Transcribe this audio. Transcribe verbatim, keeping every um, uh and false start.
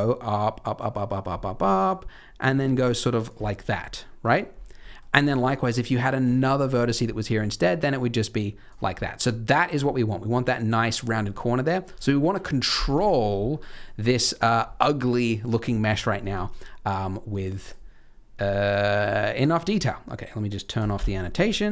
go up, up, up, up, up, up, up, up, and then go sort of like that, right? And then likewise, if you had another vertex that was here instead, then it would just be like that. So that is what we want. We want that nice rounded corner there. So we want to control this uh, ugly looking mesh right now um, with uh, enough detail. Okay, let me just turn off the annotation.